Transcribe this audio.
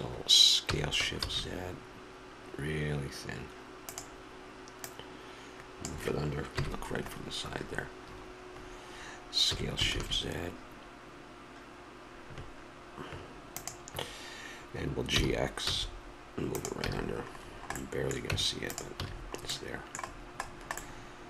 Scale shift Z really thin. Move it under, look right from the side there. Scale shift Z. And we'll GX and move it right under. I'm barely going to see it, but it's there.